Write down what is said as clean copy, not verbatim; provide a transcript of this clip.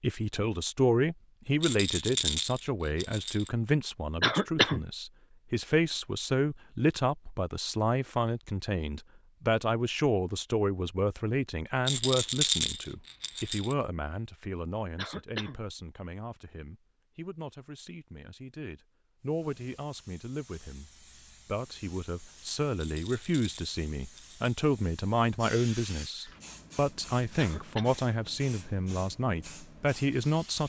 If he told a story, he related it in such a way as to convince one of its truthfulness. His face was so lit up by the sly fun it contained, that I was sure the story was worth relating and worth listening to. If he were a man to feel annoyance at any person coming after him, he would not have received me as he did, nor would he ask me to live with him, but he would have surlily refused to see me, and told me to mind my own business. But I think, from what I have seen of him last night, that he is not such